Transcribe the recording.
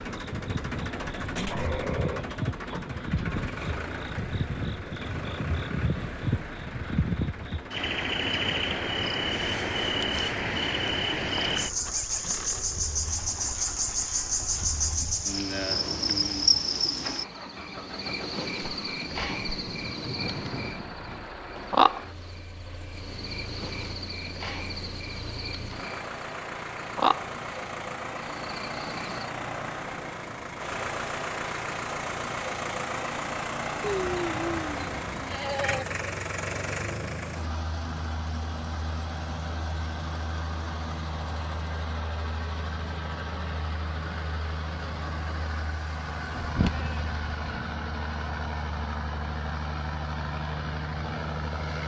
Mm, uh, uh,